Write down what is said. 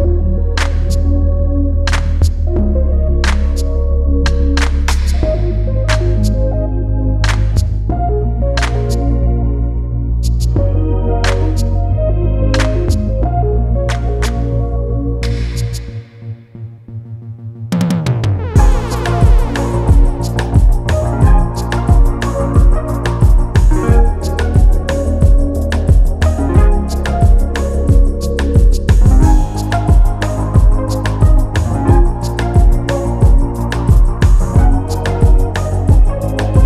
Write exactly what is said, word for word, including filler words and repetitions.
(no speech)